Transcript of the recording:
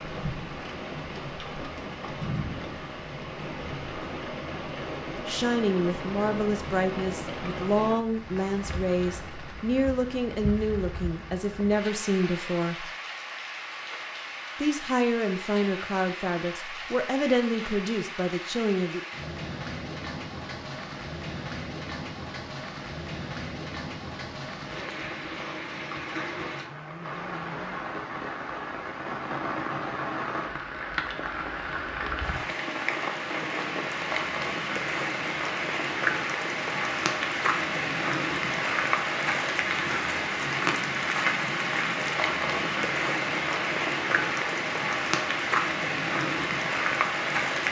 Shining with marvelous brightness, with long lance rays, near-looking and new-looking, as if never seen before. These higher and finer cloud fabrics were evidently produced by the chilling of the